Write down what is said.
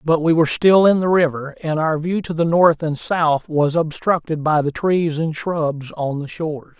but we were still in the river, and our view to the north and south was obstructed by the trees and shrubs on the shores.